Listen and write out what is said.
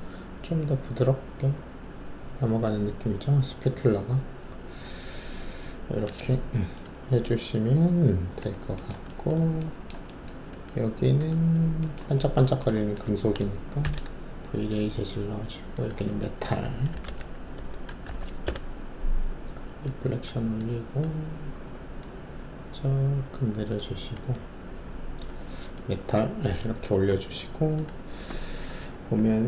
좀 더 부드럽게 넘어가는 느낌이죠. 스패큘라가 이렇게 해주시면 될 것 같고, 여기는 반짝반짝거리는 금속이니까 V레이저실 넣어주고, 여기는 메탈 리플렉션 올리고 조금 내려주시고, 메탈 이렇게 올려주시고, 보면